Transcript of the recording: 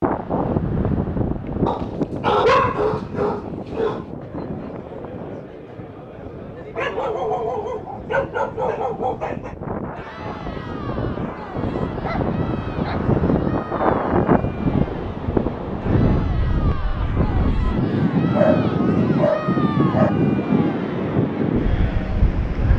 (no speech)